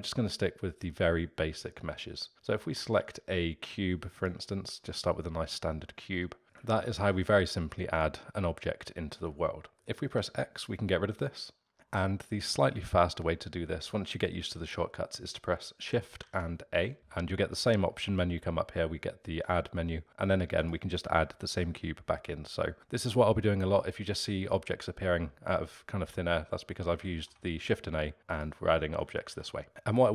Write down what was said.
just going to stick with the very basic meshes. So if we select a cube, for instance, just start with a nice standard cube. That is how we very simply add an object into the world. If we press X, we can get rid of this. And the slightly faster way to do this, once you get used to the shortcuts, is to press Shift and A, and you'll get the same option menu come up here. We get the add menu, and then again we can just add the same cube back in. So this is what I'll be doing a lot. If you just see objects appearing out of kind of thin air, that's because I've used the Shift and A and we're adding objects this way. And what